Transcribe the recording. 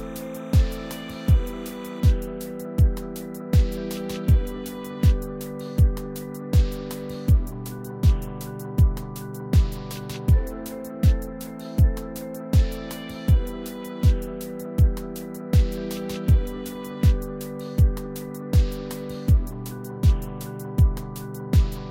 (no speech)